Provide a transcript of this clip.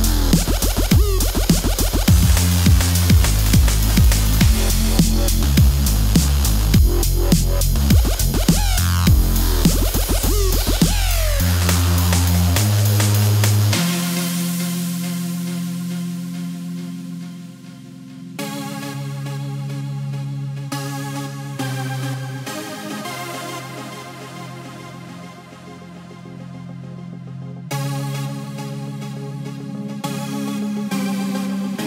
(no speech)